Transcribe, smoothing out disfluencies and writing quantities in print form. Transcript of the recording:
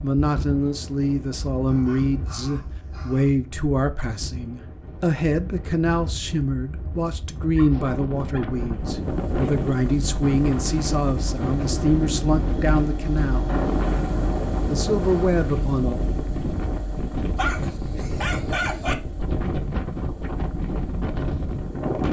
Monotonously the solemn reeds waved to our passing. Ahead the canal shimmered, blotched green by the water weeds. With a grinding swing and seesaw of sound the steamer slunk down the canal, a silver web upon all.